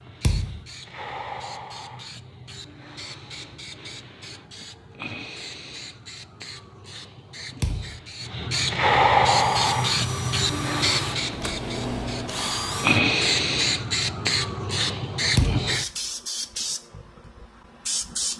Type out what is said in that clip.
(no speech)